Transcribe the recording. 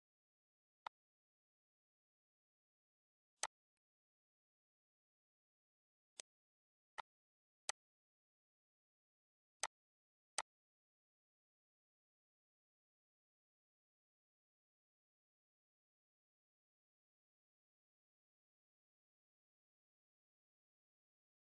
(no speech)